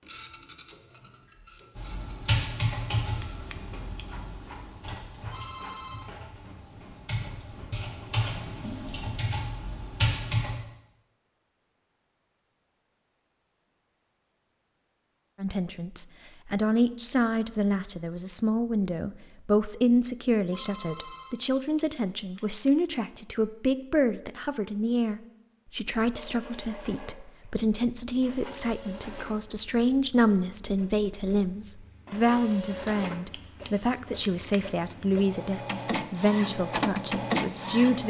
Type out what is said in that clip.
Entrance, and on each side of the latter there was a small window, both insecurely shuttered. The children's attention was soon attracted to a big bird that hovered in the air. She tried to struggle to her feet, but intensity of excitement had caused a strange numbness to invade her limbs. Valiant of friend, the fact that she was safely out of Louise Adette's vengeful clutches was due to the